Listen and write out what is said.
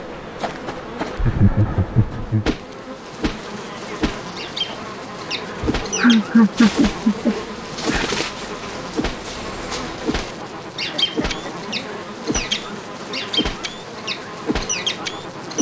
(no speech)